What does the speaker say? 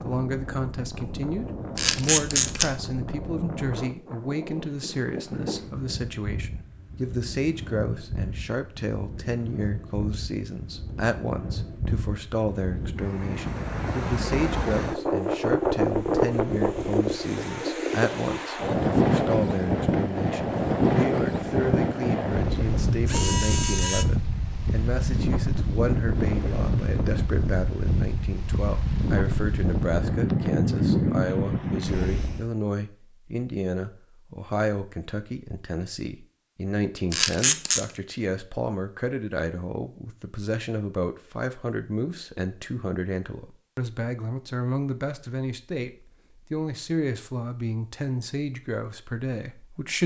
The longer the contest continued, the more did the press and the people of New Jersey awaken to the seriousness of the situation. Give the sage-grouse and sharp-tailed 10-year closed seasons at once to forestall their extermination. Give the sage-grouse and sharp-tailed 10-year closed seasons at once to forestall their extermination. New York thoroughly cleaned her Augean staple in 1911, and Massachusetts won her Bayne law by a desperate battle in 1912. I refer to Nebraska, Kansas, Iowa, Missouri, Illinois, Indiana, Ohio, Kentucky, and Tennessee. In 1910, Dr. T.S. Palmer credited Idaho with the possession of about 500 moose and 200 antelope. Those bag limits are among the best of any state, the only serious flaw being 10 sage-grouse per day, which should